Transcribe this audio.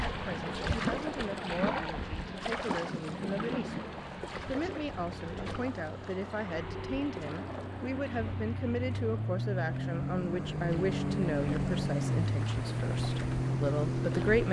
Deciding to make more energy to take the resolution of releasing. Permit me also to point out that if I had detained him, we would have been committed to a course of action on which I wish to know your precise intentions first. Little, but the great